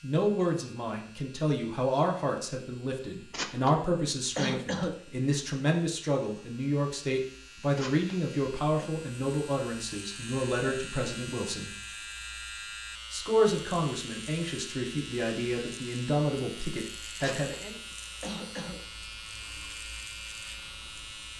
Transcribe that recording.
No words of mine can tell you how our hearts have been lifted and our purposes strengthened in this tremendous struggle in New York State by the reading of your powerful and noble utterances in your letter to President Wilson. Scores of congressmen anxious to refute the idea that the indomitable Pickett had